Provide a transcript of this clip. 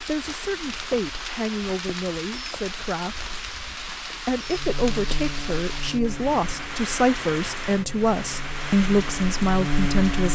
"There's a certain fate hanging over Milly," said Kraft, "and if it overtakes her she is lost to ciphers and to us." Looks and smiled contemptuously.